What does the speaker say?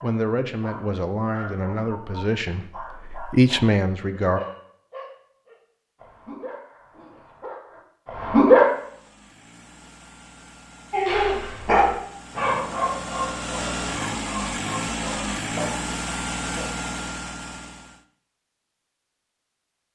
When the regiment was aligned in another position, each man's regard